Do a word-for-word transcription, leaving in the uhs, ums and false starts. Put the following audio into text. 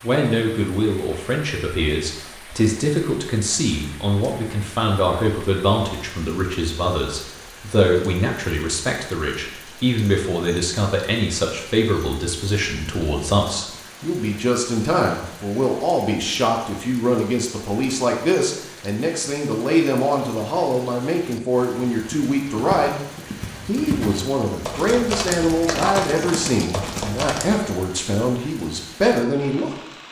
Where no goodwill or friendship appears, 'tis difficult to conceive on what we can found our hope of advantage from the riches of others, though we naturally respect the rich, even before they discover any such favourable disposition towards us. You'll be just in time, for we'll all be shocked if you run against the police like this, and next thing to lay them onto the hollow by making for it when you're too weak to ride. He was one of the grandest animals I've ever seen, and I afterwards found he was better than he looked.